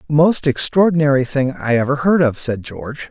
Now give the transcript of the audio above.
"Most extraordinary thing I ever heard of," said George.